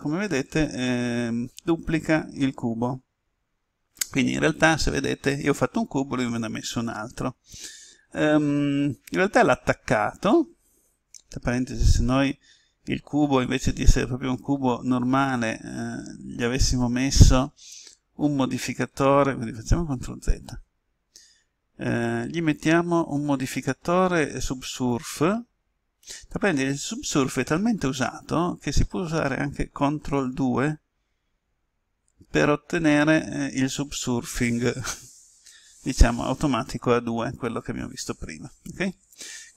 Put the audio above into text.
come vedete duplica il cubo. Quindi in realtà, se vedete, io ho fatto un cubo, lui me ne ha messo un altro. In realtà l'ha attaccato, tra parentesi, se noi il cubo, invece di essere proprio un cubo normale, gli avessimo messo un modificatore, quindi facciamo CTRL Z, gli mettiamo un modificatore subsurf. Tra parentesi, il subsurf è talmente usato che si può usare anche CTRL 2 per ottenere il subsurfing, diciamo, automatico a 2, quello che abbiamo visto prima. Okay?